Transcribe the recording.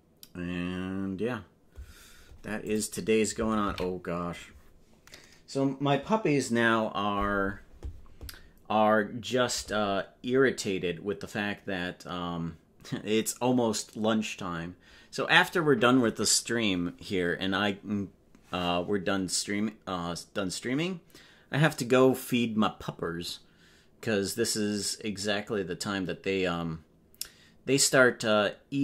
And yeah, that is today's going on. Oh gosh. So my puppies now are just irritated with the fact that it's almost lunchtime. So after we're done with the stream here, and we're done streaming, I have to go feed my puppers, because this is exactly the time that they start eating.